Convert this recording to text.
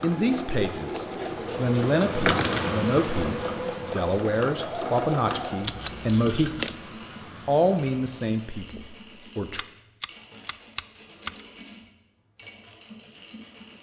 In these pages, Lenni Lenape, Lenape, Delawares, Wabanachki, and Mohicans all mean the same people or